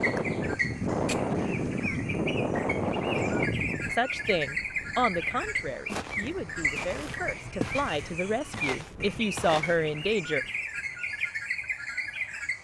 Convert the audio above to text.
Such thing. On the contrary, you would be the very first to fly to the rescue if you saw her in danger.